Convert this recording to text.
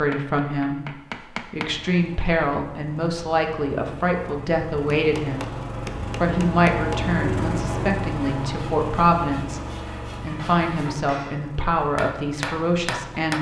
from him. Extreme peril and most likely a frightful death awaited him, for he might return unsuspectingly to Fort Providence and find himself in the power of these ferocious animals.